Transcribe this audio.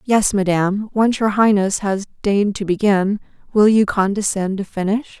"Yes, madame, once your highness has deigned to begin, will you condescend to finish?"